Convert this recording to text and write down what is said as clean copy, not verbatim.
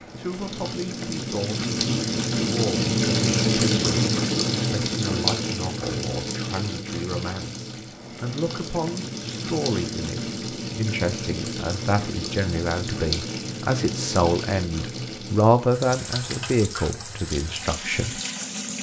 Two were probably to be thought of war, expecting a light novel or transitory romance, and look upon stories in it, interesting as that is generally allowed to be, as its sole end, rather than as a vehicle to the instruction.